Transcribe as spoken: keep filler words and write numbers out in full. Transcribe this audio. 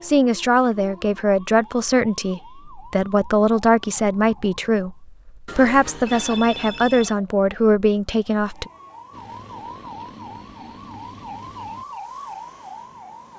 Seeing Estrella there gave her a dreadful certainty that what the little darky said might be true. Perhaps the vessel might have others on board who were being taken off to